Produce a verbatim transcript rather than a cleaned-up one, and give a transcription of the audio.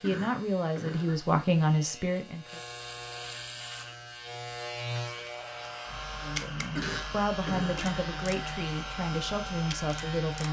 He had not realized that he was walking on his spirit and while behind the trunk of a great tree, trying to shelter himself a little from